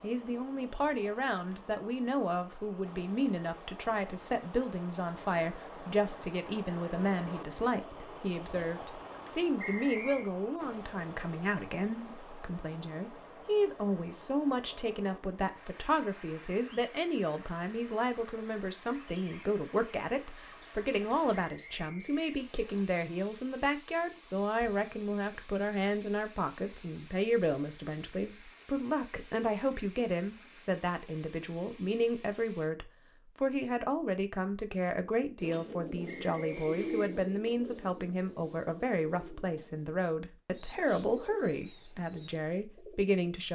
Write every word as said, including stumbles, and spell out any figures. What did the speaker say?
He's the only party around that we know of who would be mean enough to try to set buildings on fire just to get even with a man he disliked," he observed. "Seems to me Will's a long time coming out again," complained Jerry. "He's always so much taken up with that photography of his that any old time he's liable to remember something and go to work at it, forgetting all about his chums who may be kicking their heels in the back yard. So I reckon we'll have to put our hands in our pockets and pay your bill, Mister Benchley." "Good luck, and I hope you get him," said that individual, meaning every word, for he had already come to care a great deal for these jolly boys who had been the means of helping him over a very rough place in the road. "A terrible hurry," added Jerry, beginning to show